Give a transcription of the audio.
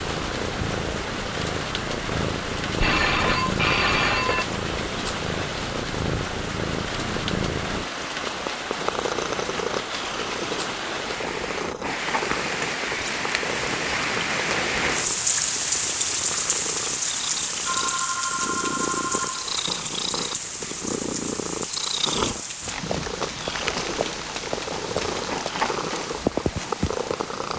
(no speech)